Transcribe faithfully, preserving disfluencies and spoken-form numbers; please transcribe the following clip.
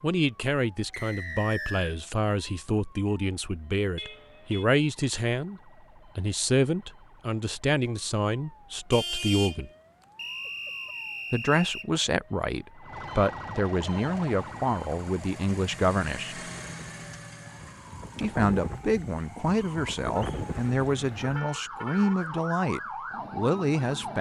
When he had carried this kind of byplay as far as he thought the audience would bear it, he raised his hand, and his servant, understanding the sign, stopped the organ. The dress was set right, but there was nearly a quarrel with the English governess. She found a big one quite of herself, and there was a general scream of delight. Lily has